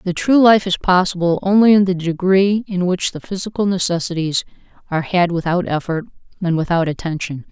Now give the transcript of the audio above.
The true life is possible only in the degree in which the physical necessities are had without effort and without attention.